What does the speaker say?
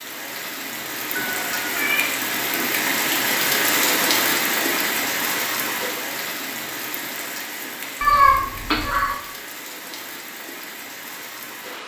(no speech)